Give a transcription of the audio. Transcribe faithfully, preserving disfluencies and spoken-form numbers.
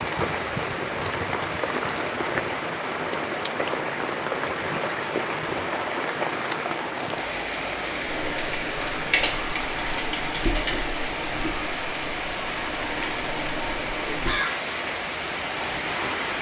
(no speech)